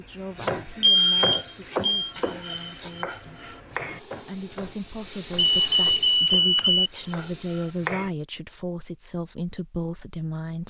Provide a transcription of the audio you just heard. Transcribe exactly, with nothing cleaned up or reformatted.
drove the Ian Marriott too close together on the doorstep, and it was impossible but that the recollection of the day of the riot should force itself into both their minds.